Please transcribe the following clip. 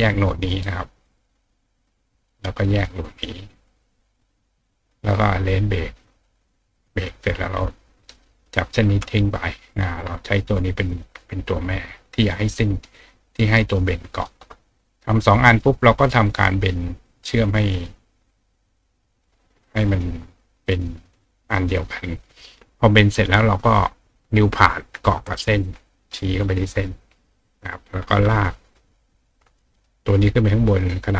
แยกโหนดนี้นะครับแล้วก็แยกโหนดนี้แล้วก็เลนเบรกเสร็จแล้วเราจับเส้นนี้ทิ้งไปเราใช้ตัวนี้เป็นตัวแม่ที่อยากให้เส้นที่ให้ตัวเบนเกาะทำ2 อันปุ๊บเราก็ทำการเบนเชื่อมให้มันเป็นอันเดียวกันพอเบนเสร็จแล้วเราก็นิ้วผ่านเกาะกับเส้นชี้เข้าไปที่เส้นนะครับแล้วก็ลากตัวนี้ขึ้นไปข้างบนขณะ